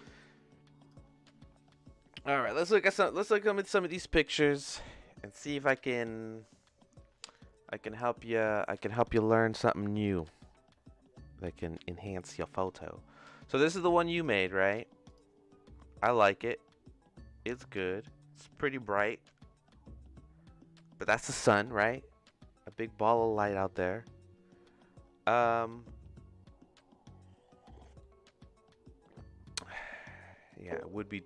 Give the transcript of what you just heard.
All right, let's look at some of these pictures and see if I can help you learn something new that can enhance your photo. So this is the one you made, right? I like it. It's good. It's pretty bright. But that's the sun, right? A big ball of light out there. Yeah, it would be